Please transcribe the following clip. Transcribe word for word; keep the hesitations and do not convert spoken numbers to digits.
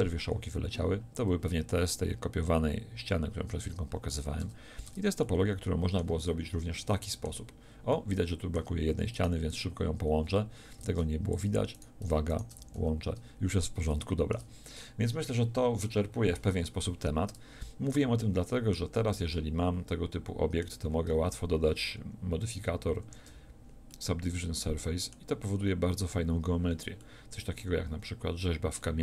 Te wierzchołki wyleciały. To były pewnie te z tej kopiowanej ściany, którą przed chwilką pokazywałem. I to jest topologia, którą można było zrobić również w taki sposób. O, widać, że tu brakuje jednej ściany, więc szybko ją połączę. Tego nie było widać. Uwaga, łączę. Już jest w porządku, dobra. Więc myślę, że to wyczerpuje w pewien sposób temat. Mówiłem o tym dlatego, że teraz, jeżeli mam tego typu obiekt, to mogę łatwo dodać modyfikator Subdivision Surface i to powoduje bardzo fajną geometrię. Coś takiego jak na przykład rzeźba w kamieniu.